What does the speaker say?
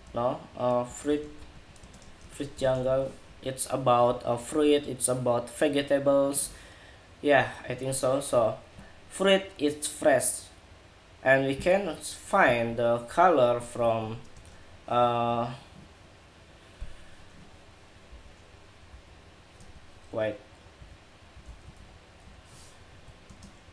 no? Fruit jungle. It's about fruit. It's about vegetables. Yeah, I think so. So fruit is fresh, and we can find the color from wait.